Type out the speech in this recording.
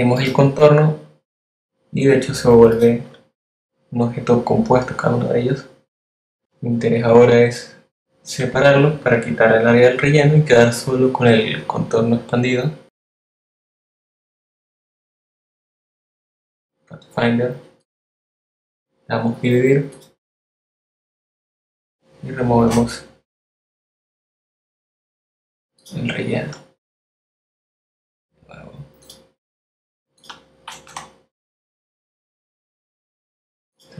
Tenemos el contorno y de hecho se vuelve un objeto compuesto cada uno de ellos. Mi interés ahora es separarlos para quitar el área del relleno y quedar solo con el contorno expandido. Pathfinder, damos dividir y removemos el relleno.